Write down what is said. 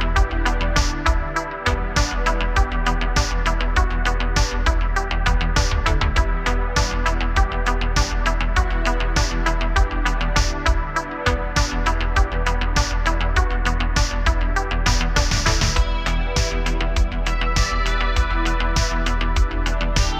(no speech)